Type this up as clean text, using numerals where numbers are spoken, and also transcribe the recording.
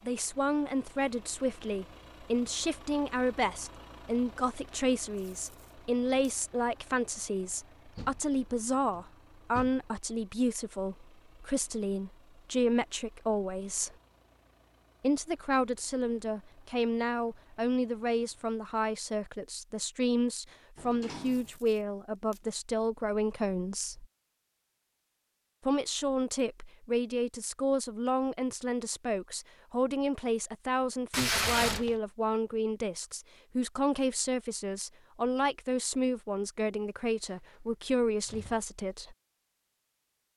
They swung and threaded swiftly, in shifting arabesque, in Gothic traceries, in lace-like fantasies, utterly bizarre, unutterly beautiful, crystalline, geometric always. Into the crowded cylinder came now only the rays from the high circlets, the streams from the huge wheel above the still-growing cones. From its shorn tip radiated scores of long and slender spokes, holding in place 1,000 feet wide wheel of wound green discs, whose concave surfaces, unlike those smooth ones girding the crater, were curiously faceted.